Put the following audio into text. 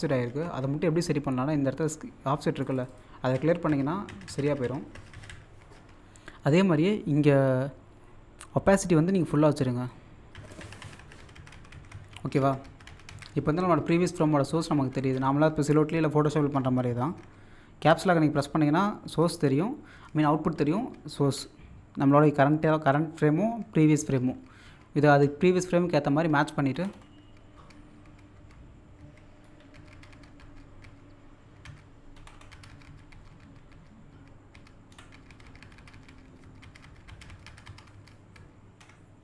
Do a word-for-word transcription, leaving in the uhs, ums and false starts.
Offset ஆகிருக்கு. அதை மட்டும் எப்படி சரி பண்ணலான்னா இந்த இடத்துல ஆஃப்செட் இருக்குல்ல அதை கிளியர் பண்ணிங்கன்னா சரியாக போயிடும். அதே மாதிரியே இங்கே ஒப்பாசிட்டி வந்து நீங்கள் ஃபுல்லாக வச்சுருங்க. ஓகேவா? இப்போ வந்து நம்மளோட ப்ரீவியஸ் ஃப்ரேமோட சோர்ஸ் நமக்கு தெரியுது. நாமளாக இப்போ சிலோட்லி இல்லை ஃபோட்டோஷாப்பில் பண்ணுற மாதிரி தான். கேப்ஸ்லாக நீங்கள் ப்ரெஸ் பண்ணிங்கன்னா சோர்ஸ் தெரியும், ஐ மீன் அவுட்புட் தெரியும். சோர்ஸ் நம்மளோட கரண்ட்டாக கரண்ட் ஃப்ரேமும் ப்ரீவியஸ் ஃப்ரேமும் இது அதுக்கு ப்ரீவியஸ் ஃப்ரேமுக்கு ஏற்ற மாதிரி மேட்ச் பண்ணிவிட்டு